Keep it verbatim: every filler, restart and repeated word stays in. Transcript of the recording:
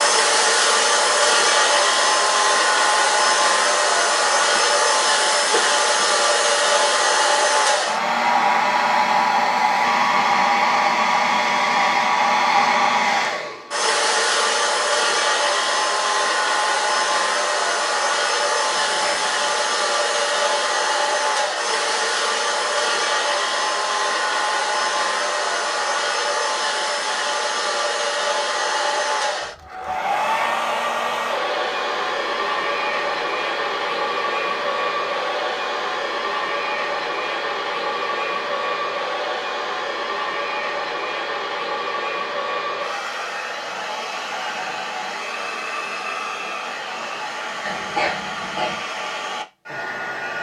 (no speech)